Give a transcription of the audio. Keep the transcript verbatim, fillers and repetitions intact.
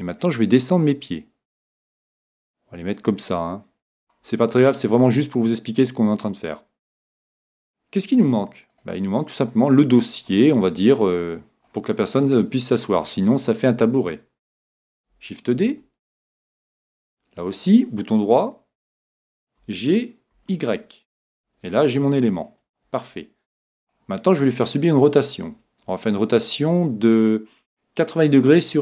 Et maintenant, je vais descendre mes pieds. On va les mettre comme ça. Hein. C'est pas très grave, c'est vraiment juste pour vous expliquer ce qu'on est en train de faire. Qu'est-ce qui nous manque? Bah, il nous manque tout simplement le dossier, on va dire, euh, pour que la personne puisse s'asseoir. Sinon, ça fait un tabouret. Shift D. Là aussi, bouton droit. G, Y. Et là, j'ai mon élément. Parfait. Maintenant, je vais lui faire subir une rotation. On va faire une rotation de quatre-vingts degrés sur